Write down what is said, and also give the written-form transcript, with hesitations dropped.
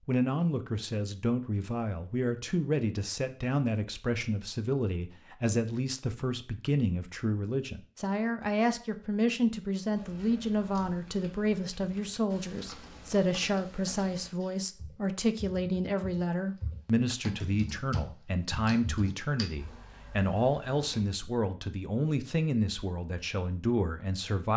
When an onlooker says, "Don't revile," we are too ready to set down that expression of civility as at least the first beginning of true religion. "Sire, I ask your permission to present the Legion of Honor to the bravest of your soldiers," said a sharp, precise voice, articulating every letter. "Minister to the eternal, and time to eternity, and all else in this world to the only thing in this world that shall endure and survive